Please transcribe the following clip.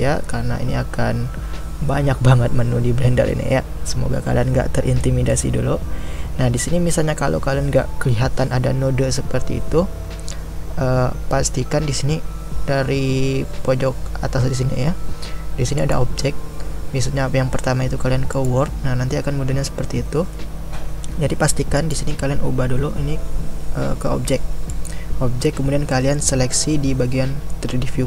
ya, karena ini akan banyak banget menu di Blender ini ya. Semoga kalian nggak terintimidasi dulu. Nah di sini misalnya kalau kalian nggak kelihatan ada node seperti itu, pastikan di sini dari pojok atas di sini ya. Di sini ada objek. Misalnya yang pertama itu kalian ke work. Nah nanti akan modelnya seperti itu. Jadi pastikan di sini kalian ubah dulu ini ke objek, kemudian kalian seleksi di bagian 3D view